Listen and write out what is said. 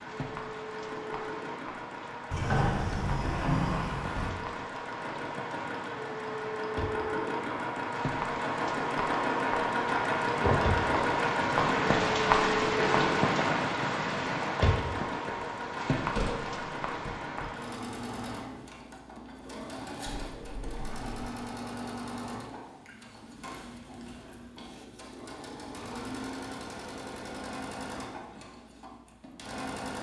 (no speech)